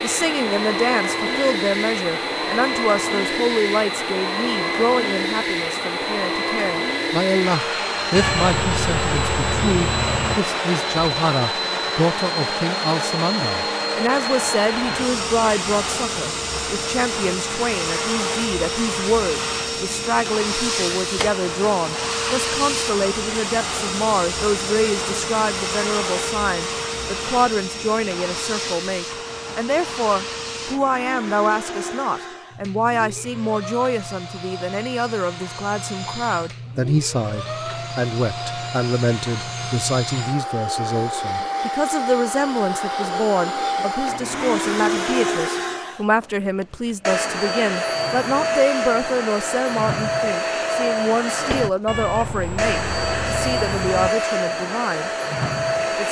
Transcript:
The singing and the dance fulfilled their measure, and unto us those holy lights gave leave, growing in happiness from care to care. By Allah, if my presentiments be true, this is Jauhara, daughter of King Al-Samandal. And as was said, he to his bride brought succor, with champions twain, at whose deed, at whose word, the straggling people were together drawn. Thus constellated in the depths of Mars, those rays describe the venerable sign, that quadrants joining in a circle make. And therefore, who I am thou askest not, and why I sing more joyous unto thee than any other of this gladsome crowd. Then he sighed, and wept, and lamented, reciting these verses also. Because of the resemblance that was born of his discourse and that of Beatrice, whom after him it pleased thus to begin. Let not Dame Bertha nor Sir Martin think, seeing one steal another offering make, to see them in the arbitrament divine. That